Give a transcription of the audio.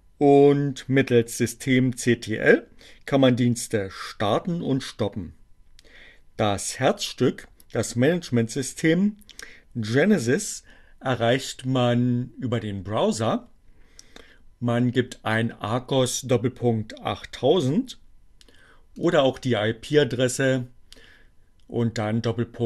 Und mittels Systemctl kann man Dienste starten und stoppen. Das Herzstück, das Managementsystem Genesis, erreicht man über den Browser. Man gibt ein Argos:8000 oder auch die IP-Adresse und dann